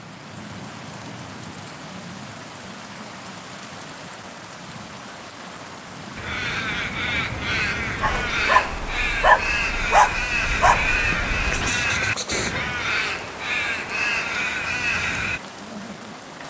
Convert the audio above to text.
(no speech)